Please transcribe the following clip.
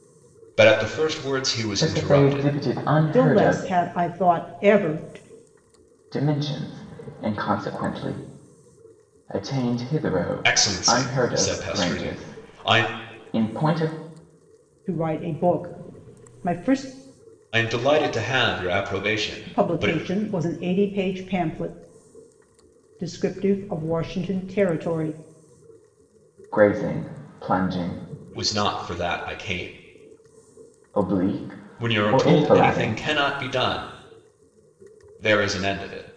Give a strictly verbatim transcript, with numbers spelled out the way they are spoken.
But at the first words he was interrupted. Still less had I thought ever dimensions, and consequently attained hitherto unheard of ranges. I in point of to write a book. My first I am delighted to have your approbation. Publication it... was an eighty-page pamphlet descriptive of Washington Territory. Grazing, plunging. Was not for that I came. Oblique. When you are told anything cannot be done, there is an end of it.